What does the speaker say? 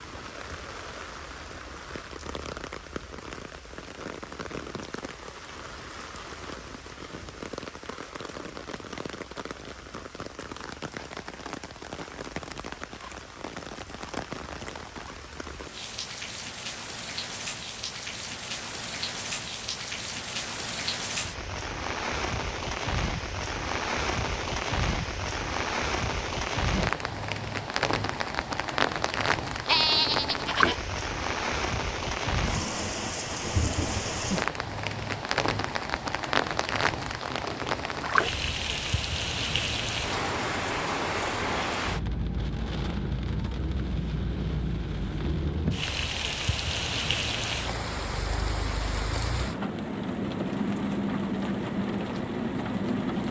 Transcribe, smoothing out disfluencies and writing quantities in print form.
(no speech)